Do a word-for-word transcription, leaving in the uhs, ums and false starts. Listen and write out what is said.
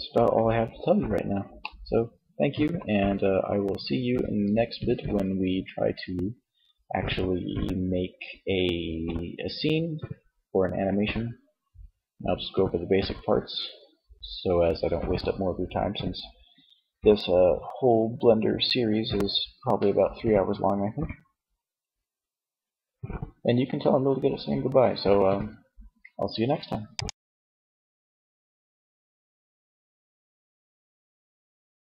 that's about all I have to tell you right now. So thank you, and uh, I will see you in the next vid when we try to actually make a, a scene or an animation. I'll just go over the basic parts so as I don't waste up more of your time, since this uh, whole Blender series is probably about three hours long, I think. And you can tell I'm really good at saying goodbye, so um, I'll see you next time.